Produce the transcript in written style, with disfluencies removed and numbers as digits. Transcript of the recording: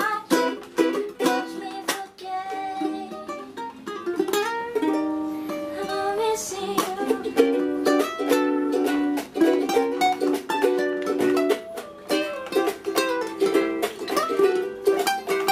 (no speech)